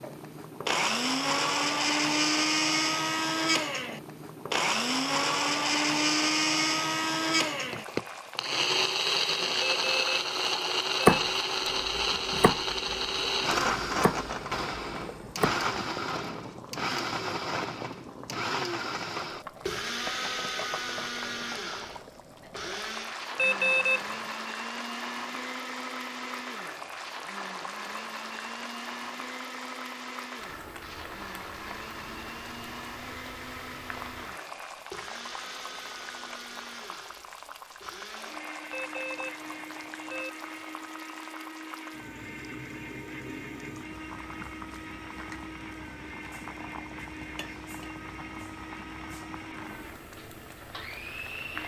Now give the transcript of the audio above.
(no speech)